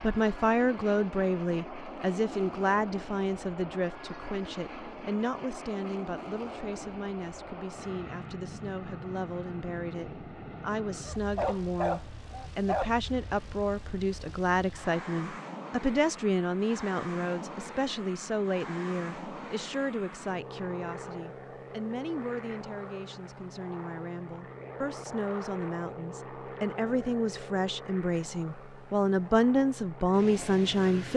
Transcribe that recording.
But my fire glowed bravely, as if in glad defiance of the drift to quench it, and notwithstanding but little trace of my nest could be seen after the snow had leveled and buried it, I was snug and warm, and the passionate uproar produced a glad excitement. A pedestrian on these mountain roads, especially so late in the year, is sure to excite curiosity, and many were the interrogations concerning my ramble. First snows on the mountains, and everything was fresh and bracing, while an abundance of balmy sunshine